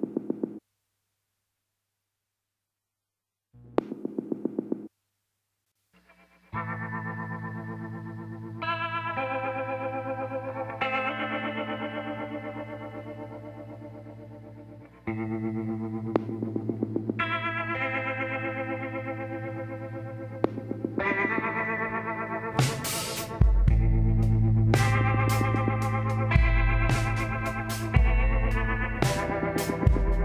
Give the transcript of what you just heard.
(no speech)